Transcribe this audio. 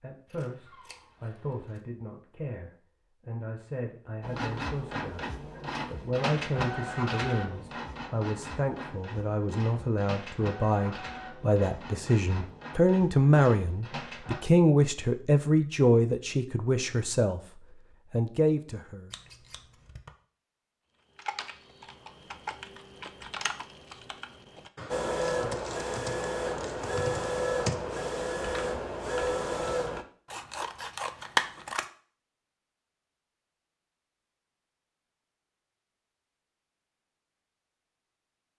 At first, I thought I did not care, and I said I had no choice about it. But when I came to see the winds, I was thankful that I was not allowed to abide by that decision. Turning to Marion, the king wished her every joy that she could wish herself, and gave to her